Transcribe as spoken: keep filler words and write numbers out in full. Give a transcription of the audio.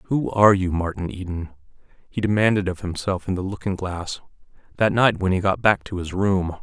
"Who are you, Martin Eden?" he demanded of himself in the looking-glass, that night when he got back to his room.